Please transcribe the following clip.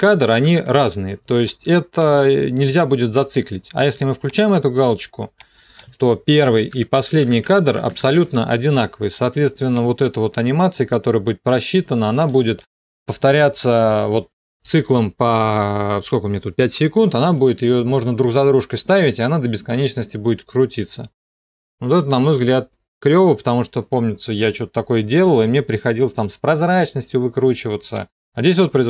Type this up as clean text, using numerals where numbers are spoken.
кадр, они разные. То есть это нельзя будет зациклить. А если мы включаем эту галочку, то первый и последний кадр абсолютно одинаковые. Соответственно, вот эта вот анимация, которая будет просчитана, она будет повторяться вот циклом по, сколько мне тут, 5 секунд, она будет, ее можно друг за дружкой ставить, и она до бесконечности будет крутиться. Вот это, на мой взгляд, клево, потому что, помнится, я что-то такое делал, и мне приходилось там с прозрачностью выкручиваться. А здесь вот производитель